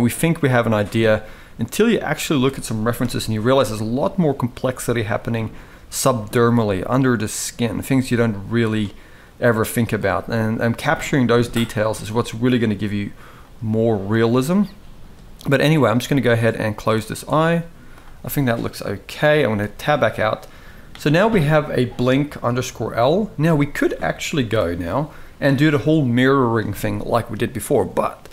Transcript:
We think we have an idea until you actually look at some references and you realize there's a lot more complexity happening subdermally, under the skin, things you don't really ever think about. And capturing those details is what's really going to give you more realism. But anyway, I'm just going to go ahead and close this eye. I think that looks okay. I'm going to tab back out. So now we have a blink_L. Now we could actually go now and do the whole mirroring thing like we did before, but